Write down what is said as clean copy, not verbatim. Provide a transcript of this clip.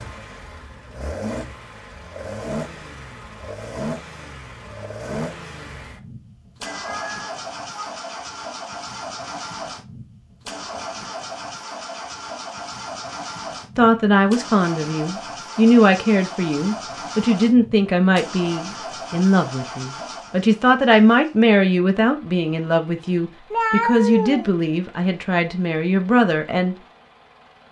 Thought that I was fond of you. You knew I cared for you, but you didn't think I might be in love with you. But you thought that I might marry you without being in love with you, because you did believe I had tried to marry your brother, and